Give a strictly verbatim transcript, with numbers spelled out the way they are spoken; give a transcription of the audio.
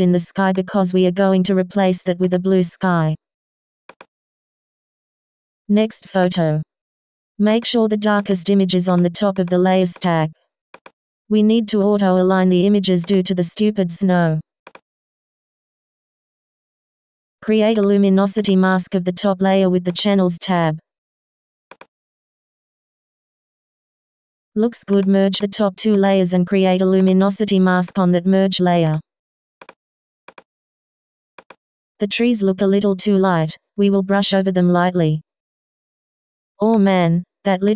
in the sky because we are going to replace that with a blue sky. Next photo. Make sure the darkest image is on the top of the layer stack. We need to auto-align the images due to the stupid snow. Create a luminosity mask of the top layer with the Channels tab. Looks good. Merge the top two layers and create a luminosity mask on that merge layer. The trees look a little too light, we will brush over them lightly. Oh man, that little